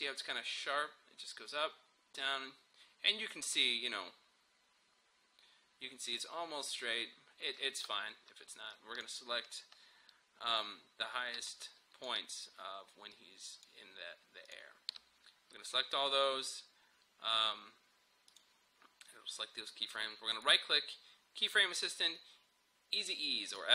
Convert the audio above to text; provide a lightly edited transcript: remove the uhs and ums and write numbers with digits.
See how it's kind of sharp? It just goes up, down, and you can see, you know, you can see it's almost straight. It's fine if it's not. We're going to select the highest points of when he's in the air. We're going to select all those. It'll select those keyframes. We're going to right-click, Keyframe Assistant, Easy Ease, or